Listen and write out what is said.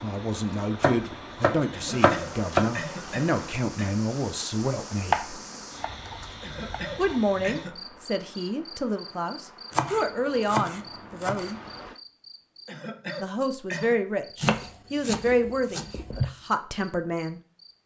I wasn't no good. I don't deceive you, Governor. And no count man I was, so help me. Good morning, said he to Little Claus. You are early on the road. The host was very rich. He was a very worthy but hot-tempered man.